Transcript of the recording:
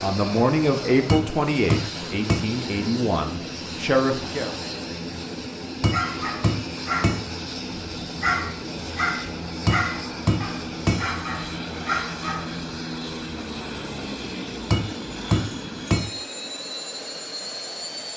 On the morning of April 28, 1881, Sheriff Garrett